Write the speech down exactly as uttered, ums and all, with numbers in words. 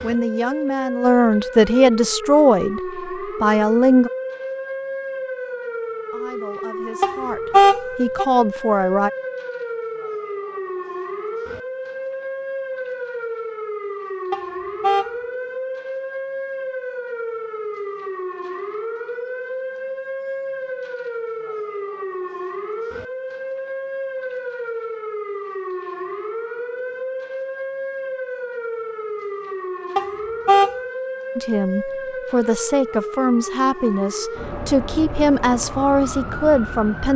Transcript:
When the young man learned that he had destroyed, by a lingering idol of his heart, he called for a right. him, for the sake of Firm's happiness, to keep him as far as he could from Pen